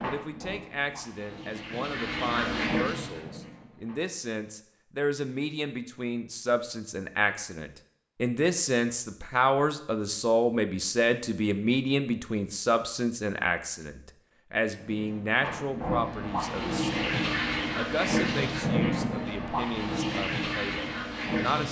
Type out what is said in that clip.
But if we take accident as one of the 5 reversals, in this sense, there is a median between substance and accident. In this sense, the powers of the soul may be said to be a median between substance and accident, as being natural properties of the soul. Augustine makes use of the opinions of Plato, not a